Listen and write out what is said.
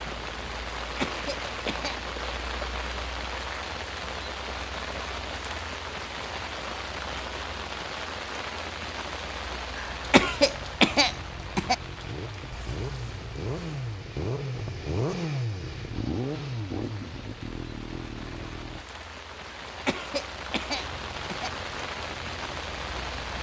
(no speech)